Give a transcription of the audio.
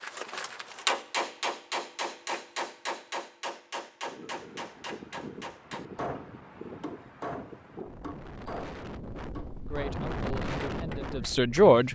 Great-uncle independent of Sir George